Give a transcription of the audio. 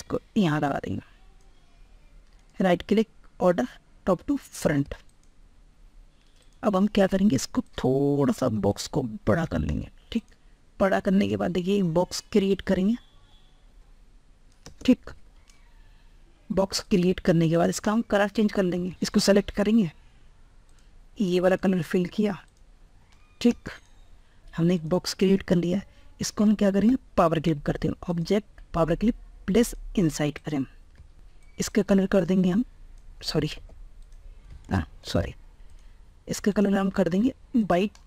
इसको यहाँ लगा देंगे, right click order top to front. अब हम क्या करेंगे, इसको थोड़ा सा बॉक्स को बड़ा कर लेंगे। ठीक, बड़ा करने के बाद देखिए बॉक्स क्रिएट करेंगे। ठीक, बॉक्स क्रिएट करने के बाद इसका हम कलर चेंज कर लेंगे। इसको सेलेक्ट करेंगे, ये वाला कलर फिल किया। ठीक, हमने एक बॉक्स क्रिएट कर लिया। इसको हम क्या करेंगे, पावर क्लिप करते हैं, object power clip place inside frame. इसका कलर कर देंगे हम इसका कलर हम कर देंगे वाइट